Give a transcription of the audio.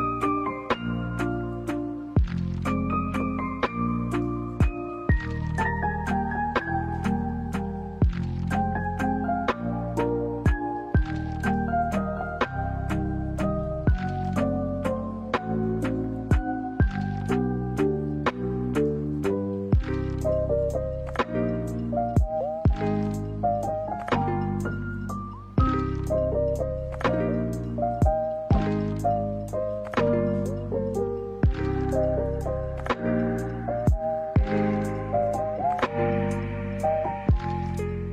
(no speech)